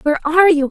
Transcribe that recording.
Where are you?